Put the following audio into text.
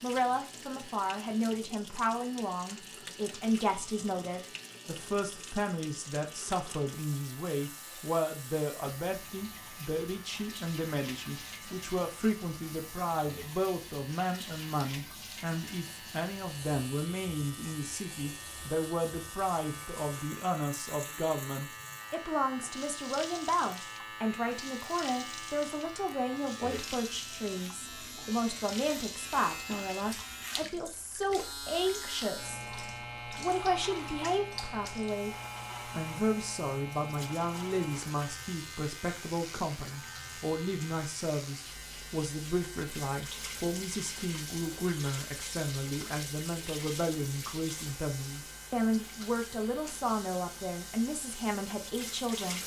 Marilla, from afar, had noted him prowling along it and guessed his motive. The first families that suffered in this way were the Alberti, the Ricci and the Medici, which were frequently deprived both of men and money, and if any of them remained in the city, they were deprived of the honors of government. It belongs to Mr. William Bell, and right in the corner there is a little ring of white birch trees. The most romantic spot, Marilla. I feel so anxious. What if I shouldn't behave properly? I'm very sorry, but my young ladies must keep respectable company, or leave nice service, was the brief reply, for Mrs. King grew grimmer externally as the mental rebellion increased internally. Hammond worked a little sawmill up there, and Mrs. Hammond had 8 children.